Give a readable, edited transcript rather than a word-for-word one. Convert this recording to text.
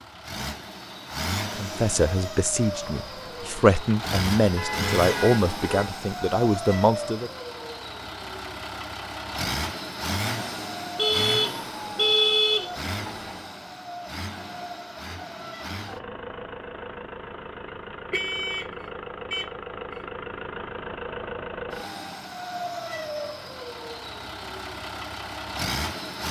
The Confessor has besieged me. He threatened and menaced until I almost began to think that I was the monster that...